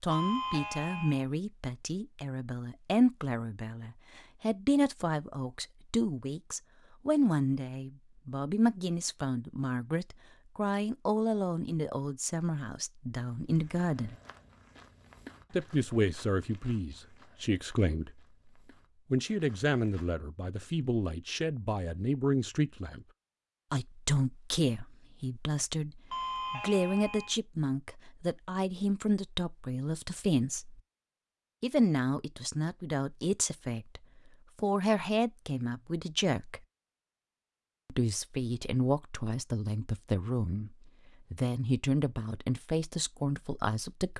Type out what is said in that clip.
Tom, Peter, Mary, Patty, Arabella and Clarabella had been at Five Oaks 2 weeks when one day Bobby McGinnis found Margaret crying all alone in the old summer house down in the garden. "Step this way, sir, if you please," she exclaimed. When she had examined the letter by the feeble light shed by a neighboring street lamp. "I don't care," he blustered, glaring at the chipmunk that eyed him from the top rail of the fence. Even now it was not without its effect, for her head came up with a jerk. To his feet and walked twice the length of the room. Then he turned about and faced the scornful eyes of the